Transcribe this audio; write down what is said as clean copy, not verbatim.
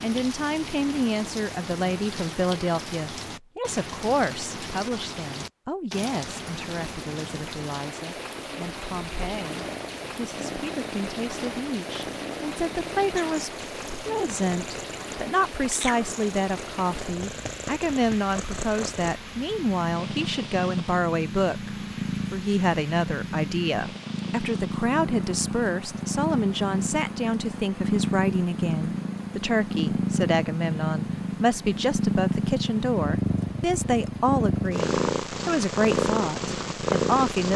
And in time came the answer of the lady from Philadelphia. Yes, of course. Publish them. Oh, yes, interrupted Elizabeth Eliza. And Pompey. Mrs. Peterkin tasted each, and said the flavor was pleasant, but not precisely that of coffee. Agamemnon proposed that, meanwhile, he should go and borrow a book, for he had another idea. After the crowd had dispersed, Solomon John sat down to think of his writing again. "The turkey," said Agamemnon, "must be just above the kitchen door." This they all agreed. It was a great thought, and off